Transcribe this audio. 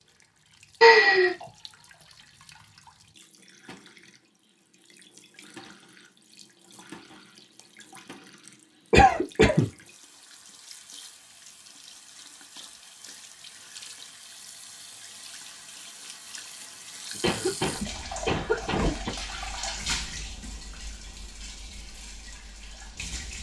(no speech)